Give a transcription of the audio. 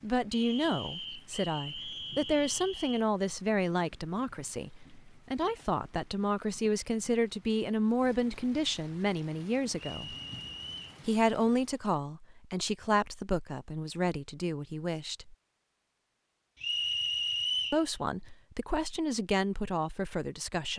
"But do you know," said I, "that there is something in all this very like democracy, and I thought that democracy was considered to be in a moribund condition many, many years ago." He had only to call, and she clapped the book up and was ready to do what he wished. "Close one. The question is again put off for further discussion."